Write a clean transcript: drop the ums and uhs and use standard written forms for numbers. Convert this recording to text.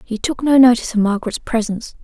He took no notice of Margaret's presence,